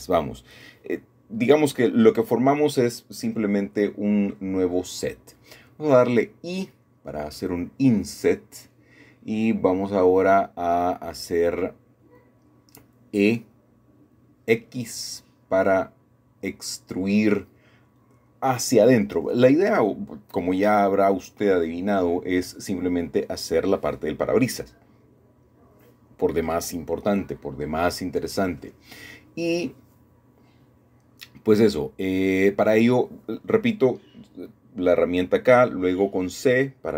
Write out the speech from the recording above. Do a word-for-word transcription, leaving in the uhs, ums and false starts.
Vamos, eh, digamos que lo que formamos es simplemente un nuevo set. Vamos a darle I para hacer un inset y vamos ahora a hacer E, X para extruir hacia adentro. La idea, como ya habrá usted adivinado, es simplemente hacer la parte del parabrisas. Por demás importante, por demás interesante. Y pues eso, eh, para ello, repito, la herramienta acá, luego con C para